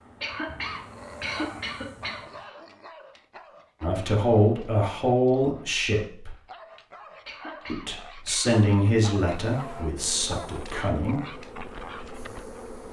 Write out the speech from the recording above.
Enough to hold a whole ship. Sending his letter with subtle cunning.